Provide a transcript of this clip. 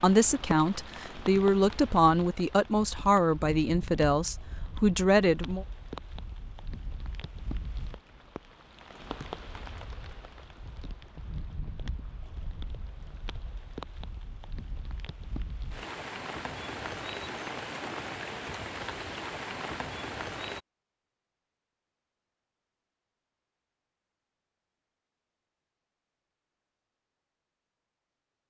On this account they were looked upon with the utmost horror by the infidels, who dreaded